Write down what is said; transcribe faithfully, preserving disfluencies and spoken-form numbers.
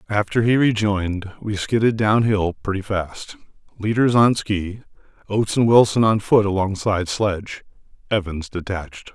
After he rejoined, we skidded downhill pretty fast. Leaders on ski, Oates and Wilson on foot alongside sledge, Evans detached.